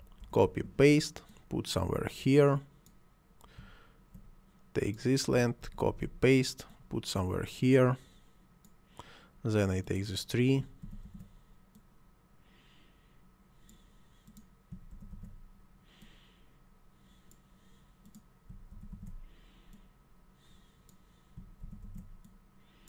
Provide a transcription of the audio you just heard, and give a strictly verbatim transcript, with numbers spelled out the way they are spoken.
copy, paste, put somewhere here. Take this land, copy, paste, put somewhere here. Then I take this tree.